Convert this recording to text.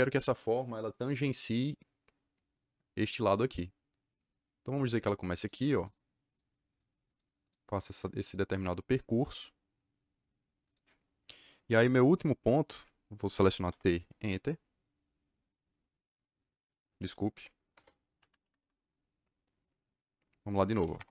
quero que essa forma ela tangencie este lado aqui. Então vamos dizer que ela comece aqui, ó. Faça esse determinado percurso. E aí meu último ponto, vou selecionar T, Enter. Desculpe. Vamos lá de novo.